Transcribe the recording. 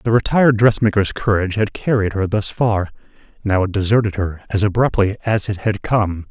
The retired dressmaker's courage had carried her thus far. Now it deserted her as abruptly as it had come.